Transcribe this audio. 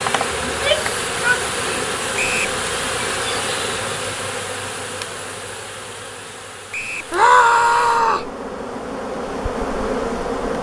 (no speech)